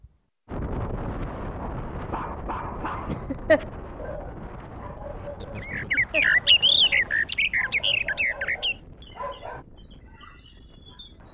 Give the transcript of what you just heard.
(no speech)